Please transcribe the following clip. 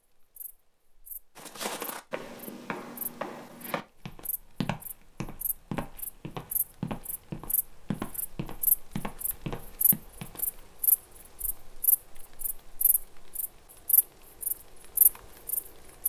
(no speech)